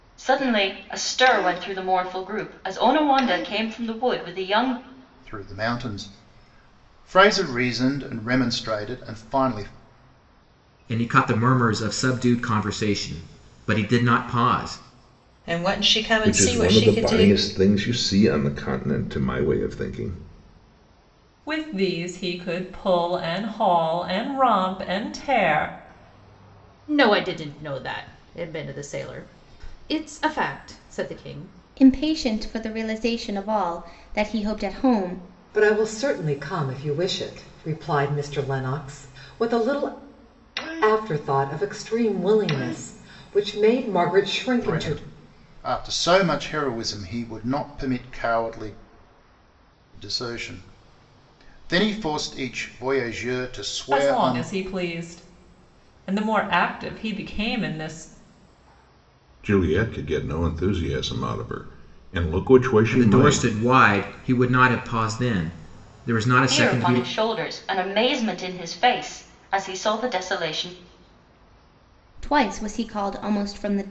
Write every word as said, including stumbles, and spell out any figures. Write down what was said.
Suddenly, a stir went through the mournful group as Onawandah came from the wood with a young... through the mountains. Fraser reasoned and remonstrated and finally... and he caught the murmurs of subdued conversation, but he did not pause. And wouldn't she come and see what she could do? Which is one of the finest things you see on the continent, to my way of thinking. With these he could pull and haul and romp and tear. No, I didn't know that, admitted the sailor. It's a fact, said the king, impatient for the realization of all that he hoped at home. But I will certainly come if you wish it, replied Mister Lennox, with a little afterthought of extreme willingness, which made Margaret shrink into... After so much heroism, he would not permit cowardly desertion. Then he forced each voyageur to swear as long on... as he pleased. And the more active he became in this... Juliet could get no enthusiasm out of her, and look which way she might. The door stood wide. He would not have paused then. There was not a second... Fear upon his shoulders, and amazement in his face, as he saw the desolation. Twice was he called almost from the